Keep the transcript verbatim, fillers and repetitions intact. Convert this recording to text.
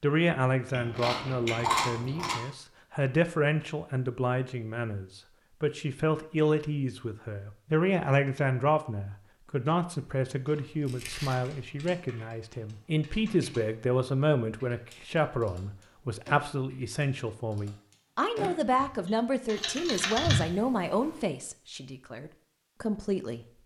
Daria Alexandrovna liked her neatness, her deferential and obliging manners, but she felt ill at ease with her. Daria Alexandrovna could not suppress a good-humoured smile as she recognized him. In Petersburg there was a moment when a chaperone was absolutely essential for me. I know the back of number thirteen as well as I know my own face, she declared. Completely.